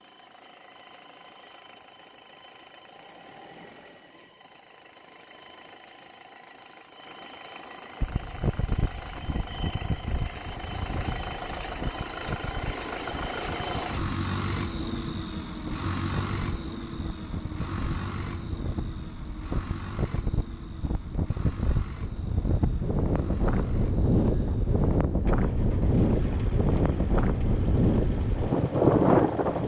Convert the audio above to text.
(no speech)